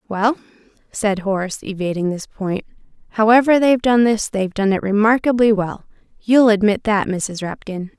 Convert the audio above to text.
Well, said Horace, evading this point, however they've done this, they've done it remarkably well. You'll admit that, Mrs. Rapkin.